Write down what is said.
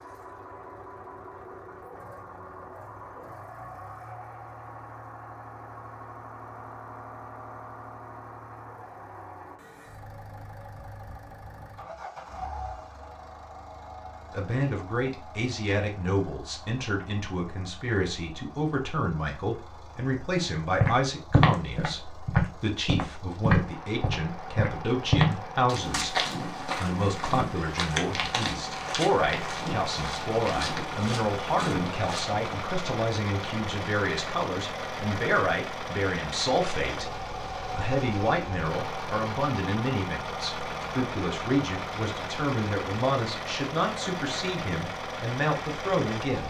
A band of great Asiatic nobles entered into a conspiracy to overturn Michael and replace him by Isaac Comnenus, the chief of one of the ancient Cappadocian houses, and the most popular general of the East. Fluorite, calcium fluoride, a mineral harder than calcite and crystallizing in cubes of various colors, and barite, barium sulfate, a heavy white mineral, are abundant in many veins. Scrupulous regent was determined that Romanus should not supersede him and mount the throne again.